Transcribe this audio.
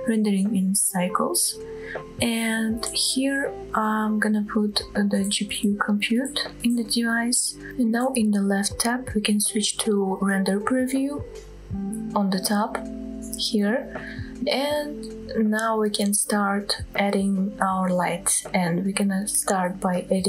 rendering in cycles. And here I'm gonna put the GPU compute in the device. And now in the left tab we can switch to render preview on the top here, and now we can start adding our lights, and we're gonna start by adding